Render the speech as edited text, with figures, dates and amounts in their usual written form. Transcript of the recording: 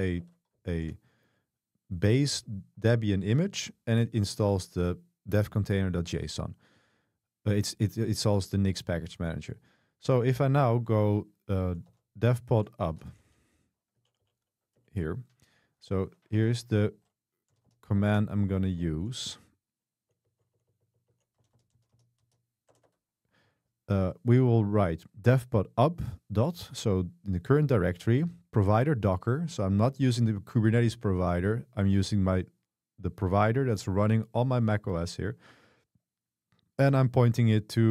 a base Debian image, and it installs the devcontainer.json. It installs the Nix package manager. So if I now go devpod up here, so here's the command I'm going to use. We will write devpod up dot, so in the current directory, provider Docker. So I'm not using the Kubernetes provider. I'm using the provider that's running on my macOS here. And I'm pointing it to